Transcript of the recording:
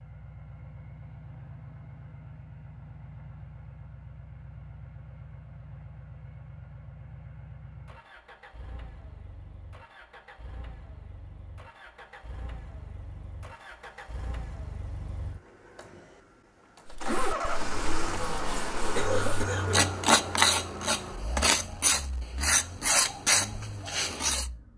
(no speech)